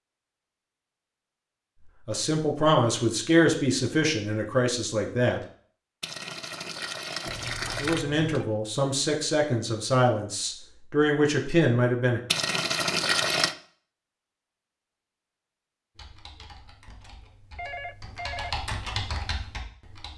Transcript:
A simple promise would scarce be sufficient in a crisis like that. There was an interval, some 6 seconds of silence, during which a pin might have been...